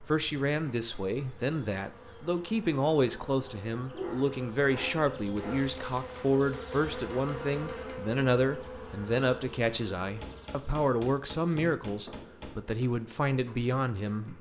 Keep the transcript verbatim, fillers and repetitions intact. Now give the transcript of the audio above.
First she ran this way, then that, though keeping always close to him, looking very sharply with ears cocked forward, first at one thing, then another, and then up to catch his eye. Of power to work some miracles, but that he would find it beyond him.